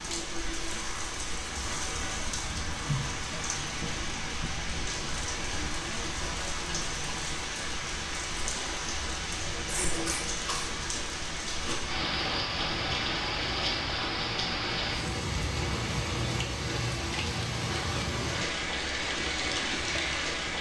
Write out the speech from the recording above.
(no speech)